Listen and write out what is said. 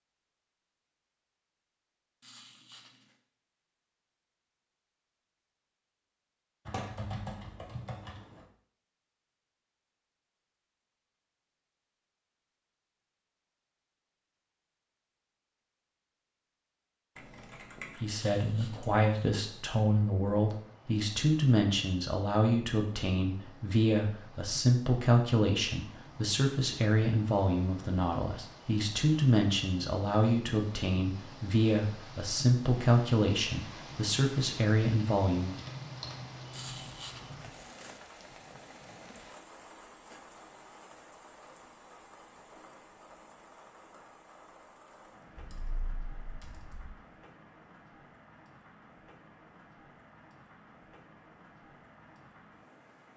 He said in the quietest tone in the world. These two dimensions allow you to obtain, via a simple calculation, the surface area and volume of the Nautilus. These two dimensions allow you to obtain, via a simple calculation, the surface area and volume.